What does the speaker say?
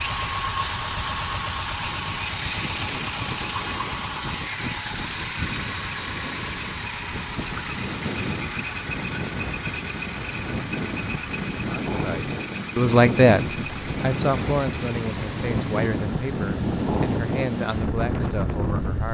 It was like that. I saw Florence running with her face whiter than paper, and her hand on the black stuff over her heart.